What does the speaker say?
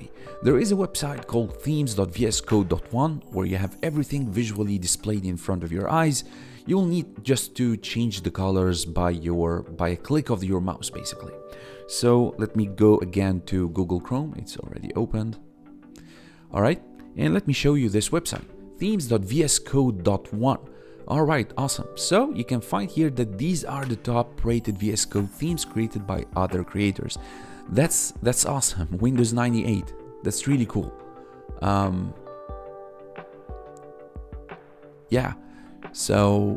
There is a website called themes.vscode.1 where you have everything visually displayed in front of your eyes. You'll need just to change the colors by a click of your mouse, basically. So let me go again to Google Chrome. It's already opened. All right, and let me show you this website, themes.vscode.1. All right, awesome. So you can find here that these are the top rated VS Code themes created by other creators. That's awesome. Windows 98. That's really cool. Yeah. So